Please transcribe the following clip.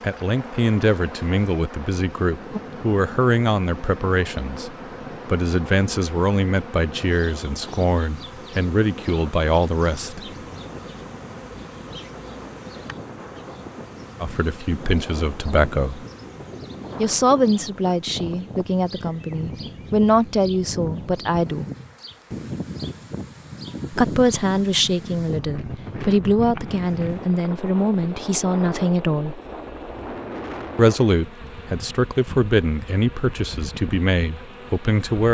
At length he endeavored to mingle with the busy group, who were hurrying on their preparations, but his advances were only met by jeers and scorn, and ridiculed by all the rest. Offered a few pinches of tobacco. "Your servants," replied she, looking at the company, "will not tell you so, but I do." Cuthbert's hand was shaking a little, but he blew out the candle, and then for a moment he saw nothing at all. Resolute had strictly forbidden any purchases to be made, hoping to wear